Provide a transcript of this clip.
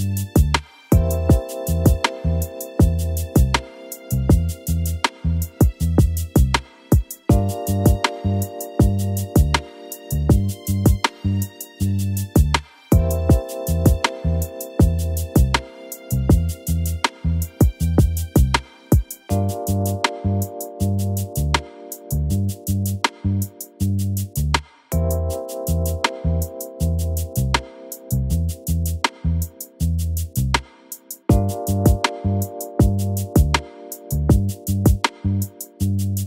(no speech)